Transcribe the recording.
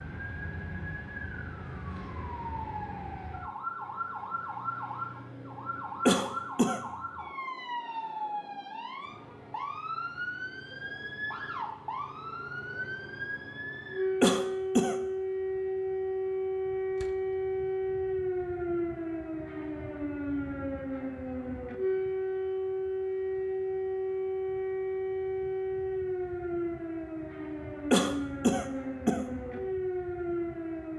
(no speech)